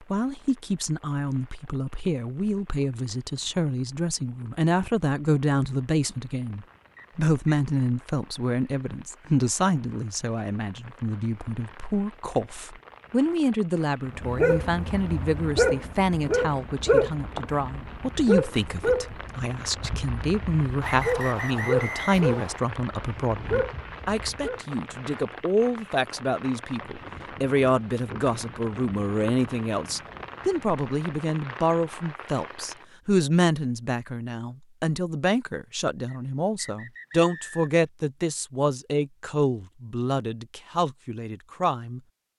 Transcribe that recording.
While he keeps an eye on the people up here, we'll pay a visit to Shirley's dressing room, and after that go down to the basement again. Both Manton and Phelps were in evidence, decidedly so, I imagine, from the viewpoint of poor Cough. When we entered the laboratory, we found Kennedy vigorously fanning a towel which he had hung up to dry. "What do you think of it?" I asked Kennedy when we were half through our meal at a tiny restaurant on Upper Broadway. "I expect you to dig up all the facts about these people, every odd bit of gossip or rumor or anything else." Then probably he began to borrow from Phelps, who's Manton's backer now, until the banker shut down on him also. "Don't forget that this was a cold-blooded, calculated crime.